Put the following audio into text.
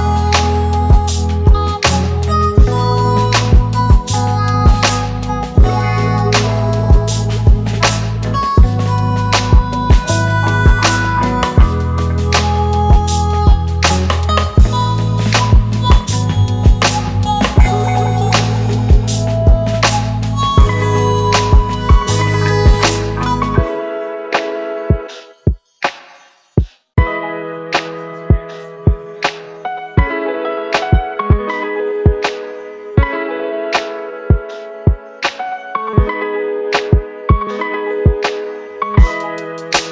(no speech)